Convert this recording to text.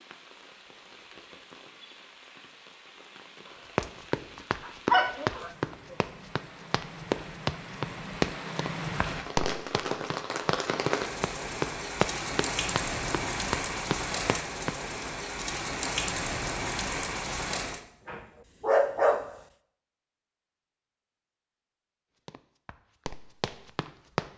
(no speech)